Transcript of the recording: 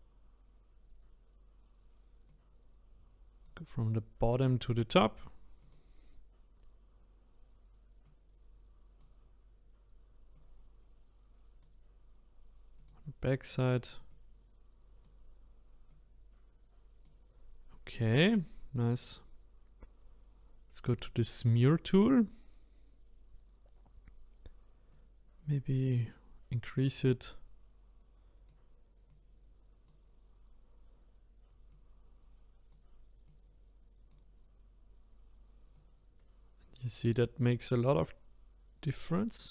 Go from the bottom to the top. Back side. Okay, nice. Let's go to the smear tool. Maybe increase it. You see that makes a lot of difference.